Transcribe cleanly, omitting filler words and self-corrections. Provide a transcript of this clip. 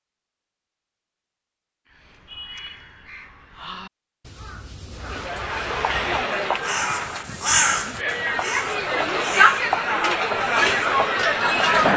(no speech)